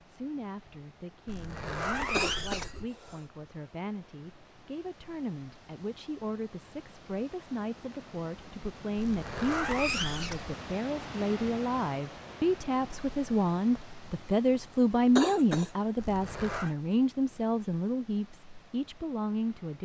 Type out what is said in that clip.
Soon after, the king, who knew that his wife's weak point was her vanity, gave a tournament at which he ordered the 6 bravest knights of the court to proclaim that Queen Grognon was the fairest lady alive. 3 taps with his wand, the feathers flew by millions out of the basket and arranged themselves in little heaps, each belonging to a